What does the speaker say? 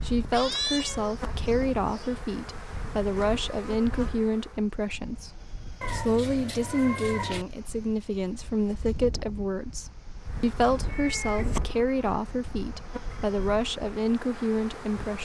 She felt herself carried off her feet by the rush of incoherent impressions, slowly disengaging its significance from the thicket of words. She felt herself carried off her feet by the rush of incoherent impressions.